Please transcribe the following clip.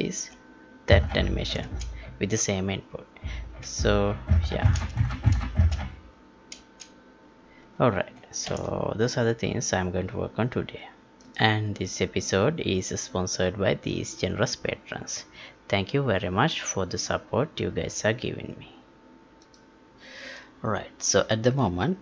is that animation with the same input. So yeah, alright, so those are the things I'm going to work on today, and this episode is sponsored by these generous patrons. Thank you very much for the support you guys are giving me. Alright, so at the moment